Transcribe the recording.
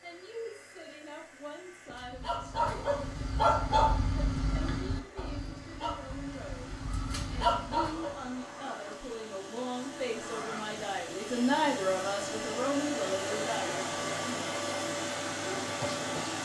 And you sitting up one side of the street. And he came to the own road. And you on the other pulling a long face over my diary. To neither of us with a Roman road or diary.